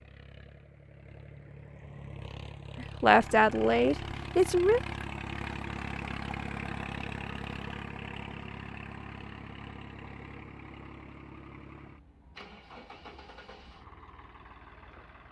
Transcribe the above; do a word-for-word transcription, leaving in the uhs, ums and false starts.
laughed Adelaide. It's really...